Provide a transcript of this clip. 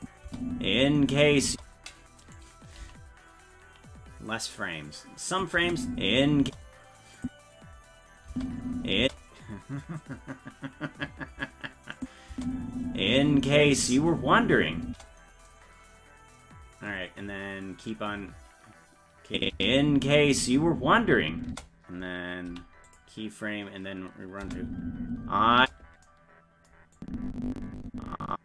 In case. Less frames. Some frames. In. In case you were wondering. Alright, and then keep on. In case you were wondering. And then keyframe, and then we run through.